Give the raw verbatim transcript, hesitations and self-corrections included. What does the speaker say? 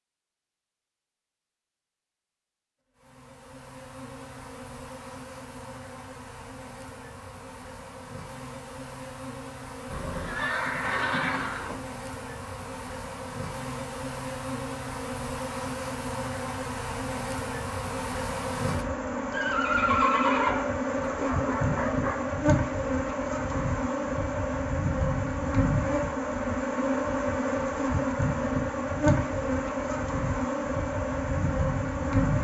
(no speech)